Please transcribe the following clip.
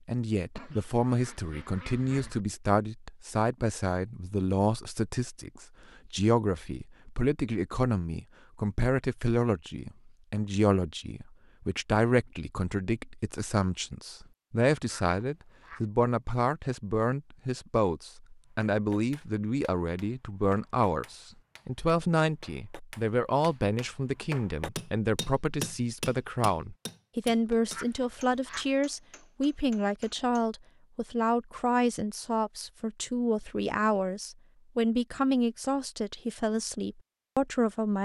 And yet, the former history continues to be studied side by side with the laws of statistics, geography, political economy, comparative philology, and geology, which directly contradict its assumptions. They have decided that Bonaparte has burned his boats, and I believe that we are ready to burn ours. In 1290, they were all banished from the kingdom and their property seized by the crown. He then burst into a flood of tears, weeping like a child, with loud cries and sobs for 2 or 3 hours. When becoming exhausted, he fell asleep. A quarter of a mile